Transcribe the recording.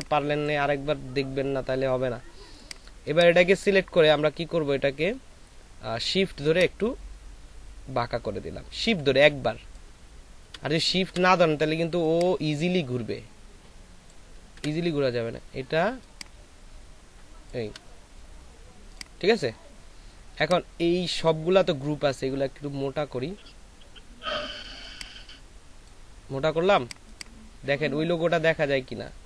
পারলেন না আরেকবার দেখবেন না, তাহলে হবে না। এবার এটাকে সিলেক্ট করে আমরা কি করব, এটাকে শিফট ধরে একটু বাঁকা করে দিলাম, শিফট ধরে একবার। আর যদি শিফট না ধরেন তাহলে কিন্তু ও ইজিলি ঘুরবে, ইজিলি ঘোরা যাবে না। এটা এই ঠিক আছে। এখন এই সবগুলা তো গ্রুপ আছে, এগুলা একটু মোটা করি, মোটা করলাম। দেখেন ওই লোগোটা দেখা যায় কিনা।